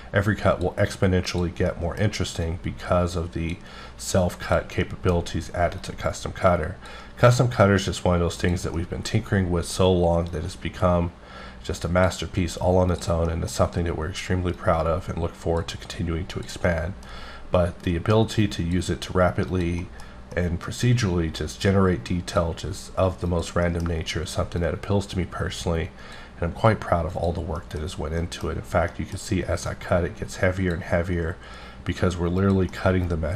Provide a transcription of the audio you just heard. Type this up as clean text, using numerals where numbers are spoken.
every cut will exponentially get more interesting because of the self-cut capabilities added to Custom Cutter. Custom Cutter is just one of those things that we've been tinkering with so long that it's become just a masterpiece all on its own, and it's something that we're extremely proud of and look forward to continuing to expand. But the ability to use it to rapidly and procedurally just generate detail just of the most random nature is something that appeals to me personally, and I'm quite proud of all the work that has went into it. In fact, you can see as I cut, it gets heavier and heavier because we're literally cutting the mesh